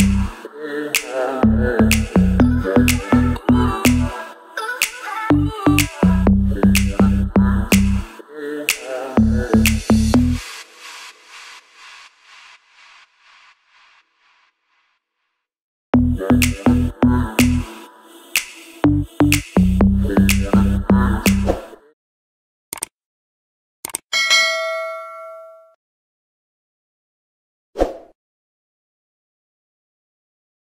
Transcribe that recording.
(no speech)